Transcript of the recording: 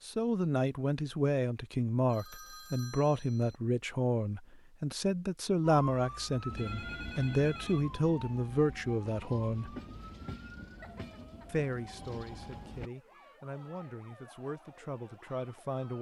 So the knight went his way unto King Mark, and brought him that rich horn, and said that Sir Lamorak sent it him, and thereto he told him the virtue of that horn. "Fairy stories," said Kitty, "and I'm wondering if it's worth the trouble to try to find a